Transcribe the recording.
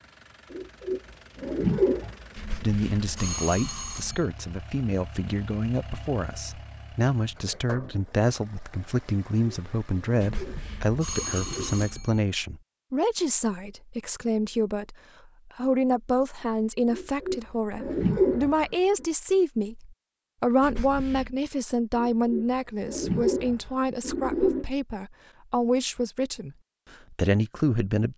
In the indistinct light, the skirts of a female figure going up before us. Now much disturbed and dazzled with conflicting gleams of hope and dread, I looked at her for some explanation. "Regicide!" exclaimed Hubert, holding up both hands in affected horror. "Do my ears deceive me? Around one magnificent diamond necklace was entwined a scrap of paper on which was written that any clue had been